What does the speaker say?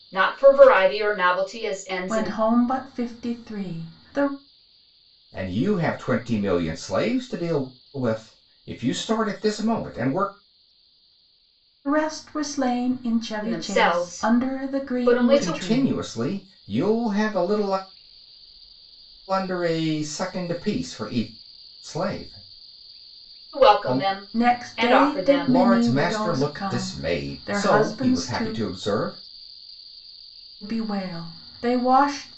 not for variety or novelty as ends Went home but 53. And you have 20 million slaves to deal with. If you start at this moment and work... The rest were slain in Chevy Chase under the greenwood tree. Continuously, you'll have a little under a second apiece for each slave. Welcome them next and offer them. Lord's master looked dismayed, so he was happy to observe. Bewail. They washed